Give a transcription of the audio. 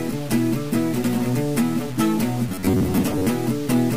(no speech)